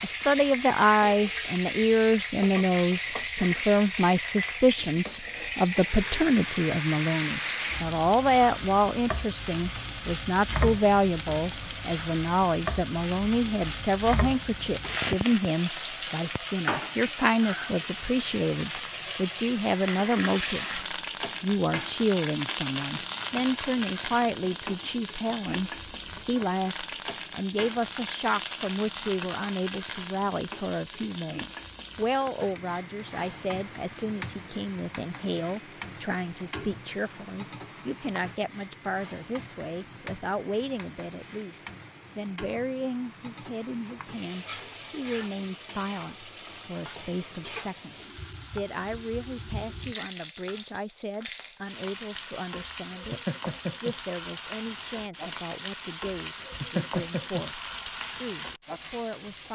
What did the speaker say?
A study of the eyes and the ears and the nose confirmed my suspicions of the paternity of Maloney. But all that, while interesting, was not so valuable as the knowledge that Maloney had several handkerchiefs given him by Skinner. Your kindness was appreciated, but you have another motive. You are shielding someone. Then turning quietly to Chief Helen, he laughed and gave us a shock from which we were unable to rally for a few minutes. Well, old Rogers, I said, as soon as he came within hail, trying to speak cheerfully, you cannot get much farther this way without waiting a bit at least. Then burying his head in his hands, he remained silent for a space of seconds. Did I really pass you on the bridge? I said, unable to understand it, as if there was any chance about what the days would bring forth. For it was